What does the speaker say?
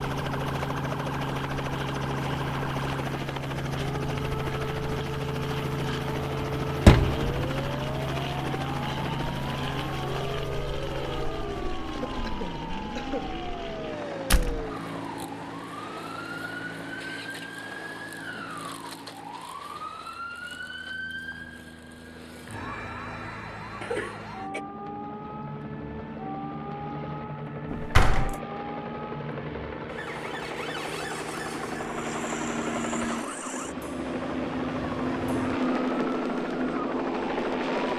(no speech)